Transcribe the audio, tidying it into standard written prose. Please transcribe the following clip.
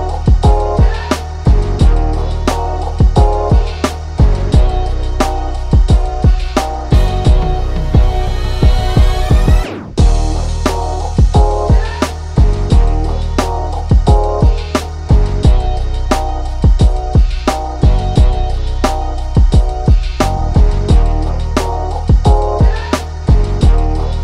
(no speech)